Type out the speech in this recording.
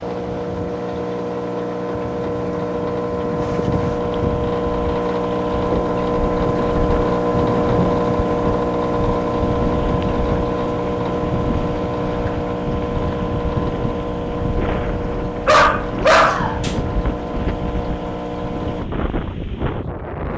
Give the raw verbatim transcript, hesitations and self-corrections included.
(no speech)